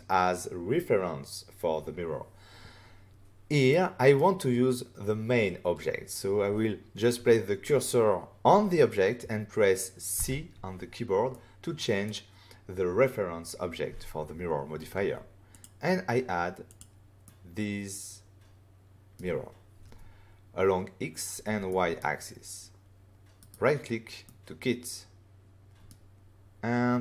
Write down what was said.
as reference for the mirror. Here, I want to use the main object, so I will just place the cursor on the object and press C on the keyboard to change the reference object for the mirror modifier. And I add this mirror along X and Y axis. Right click to kit and